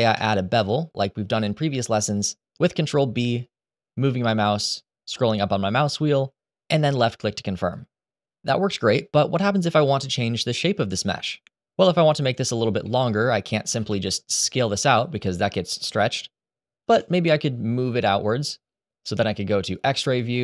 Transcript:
I add a bevel like we've done in previous lessons with Control B, moving my mouse, scrolling up on my mouse wheel, and then left click to confirm. That works great, but what happens if I want to change the shape of this mesh? Well, if I want to make this a little bit longer, I can't simply just scale this out because that gets stretched, but maybe I could move it outwards. So then I could go to X-ray view,